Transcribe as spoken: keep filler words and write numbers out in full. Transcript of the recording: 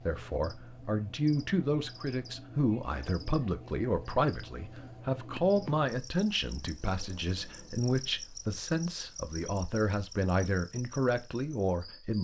therefore, are due to those critics who, either publicly or privately, have called my attention to passages in which the sense of the author has been either incorrectly or im